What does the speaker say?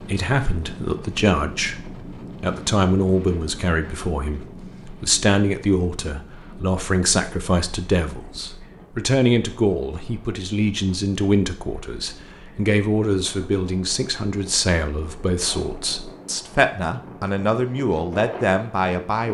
It happened that the judge, at the time when Alban was carried before him, was standing at the altar and offering sacrifice to devils. Returning into Gaul, he put his legions into winter quarters and gave orders for building 600 sail of both sorts. Svetna, on another mule, led them by a byway